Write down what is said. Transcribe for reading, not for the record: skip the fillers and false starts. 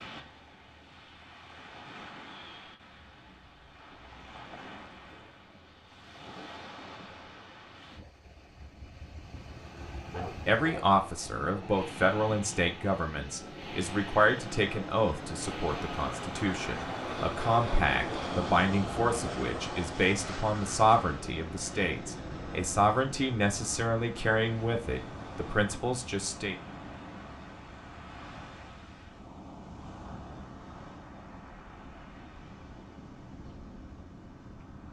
Every officer of both federal and state governments is required to take an oath to support the Constitution, a compact, the binding force of which is based upon the sovereignty of the states, a sovereignty necessarily carrying with it the principles just stated.